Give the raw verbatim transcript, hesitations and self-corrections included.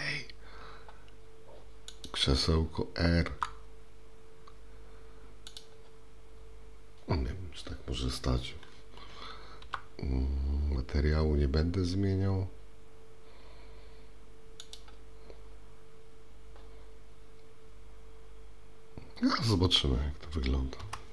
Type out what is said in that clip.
Krzesełko R. Nie wiem, czy tak może stać. Materiału nie będę zmieniał. No, zobaczymy, jak to wygląda.